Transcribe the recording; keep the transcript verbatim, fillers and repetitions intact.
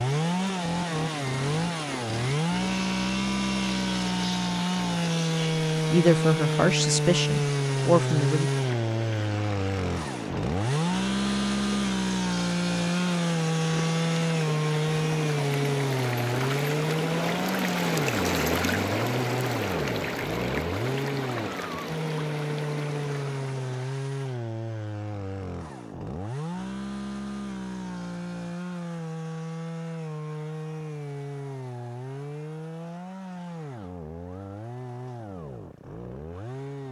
either for her harsh suspicion or from the relief.